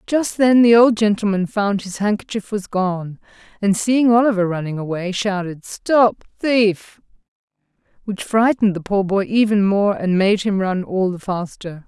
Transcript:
Just then the old gentleman found his handkerchief was gone, and seeing Oliver running away, shouted, "Stop, thief!" which frightened the poor boy even more and made him run all the faster.